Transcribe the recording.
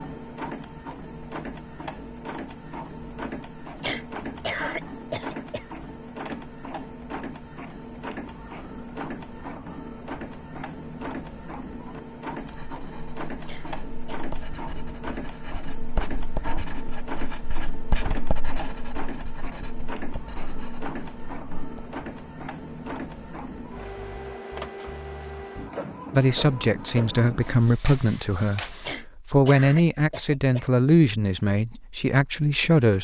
Very subject seems to have become repugnant to her, for when any accidental allusion is made, she actually shudders.